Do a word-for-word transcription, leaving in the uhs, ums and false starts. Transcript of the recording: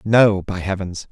No, by heavens!